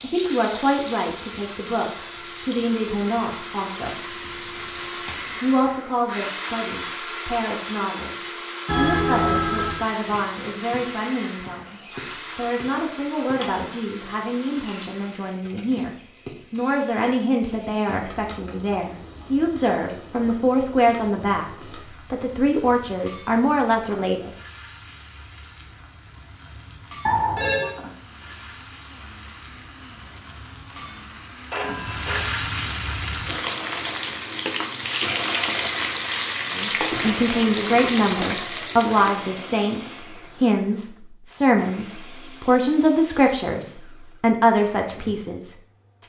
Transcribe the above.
I think you are quite right to take the book to the Indépendant also. You ought to call this study Paris novels. And this letter, which by the by is very friendly in tone. There is not a single word about Jews having the intention of joining you here, nor is there any hint that they are expecting you there. You observe, from the 4 squares on the back, that the 3 orchards are more or less related. And contains a great number of lives of saints, hymns, sermons, portions of the scriptures, and other such pieces.